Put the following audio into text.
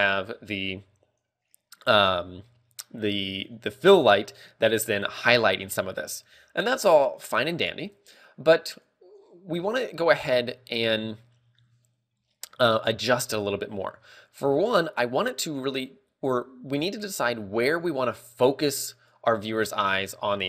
have the fill light that is then highlighting some of this. And that's all fine and dandy, but we want to go ahead and adjust it a little bit more. For one, I want it to really, we need to decide where we want to focus our viewer's eyes on the